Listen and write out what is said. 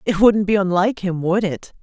It wouldn't be unlike him, would it?